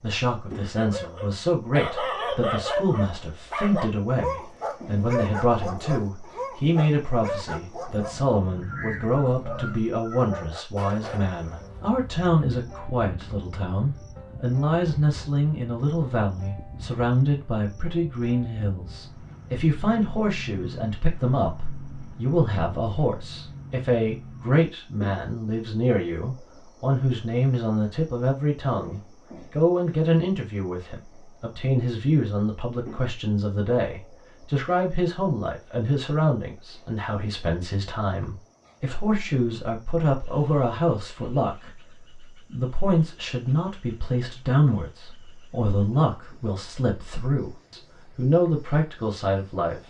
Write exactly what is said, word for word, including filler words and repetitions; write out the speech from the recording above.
The shock of this answer was so great that the schoolmaster fainted away, and when they had brought him to, he made a prophecy that Solomon would grow up to be a wondrous wise man. Our town is a quiet little town, and lies nestling in a little valley surrounded by pretty green hills. If you find horseshoes and pick them up, you will have a horse. If a great man lives near you, one whose name is on the tip of every tongue, go and get an interview with him. Obtain his views on the public questions of the day. Describe his home life and his surroundings, and how he spends his time. If horseshoes are put up over a house for luck, the points should not be placed downwards, or the luck will slip through. Who know the practical side of life